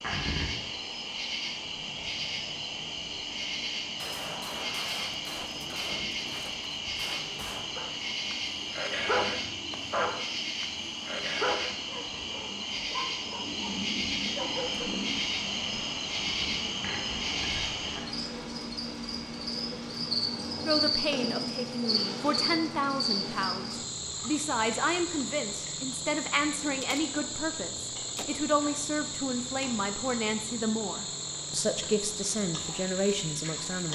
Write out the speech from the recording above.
Feel the pain of taking leave for £10,000. Besides, I am convinced, instead of answering any good purpose, it would only serve to inflame my poor Nancy the more. Such gifts descend for generations amongst animals.